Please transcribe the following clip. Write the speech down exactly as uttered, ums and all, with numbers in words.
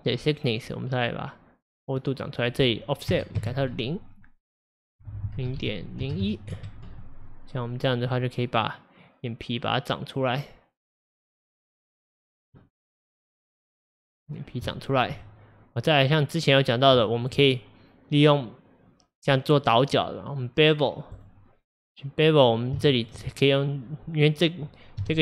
对 thickness 我们再来把厚度长出来，这里 offset 我们改到零，零点零一，像我们这样的话就可以把眼皮把它长出来，眼皮长出来。我再来像之前有讲到的，我们可以利用像做倒角的，我们 bevel， bevel 我们这里可以用，因为这这个